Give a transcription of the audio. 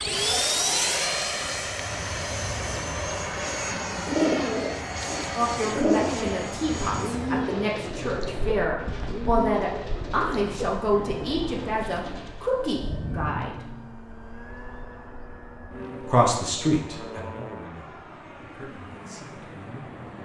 Of your collection of teapots at the next church fair, or that I shall go to Egypt as a cookie guide. Across the street,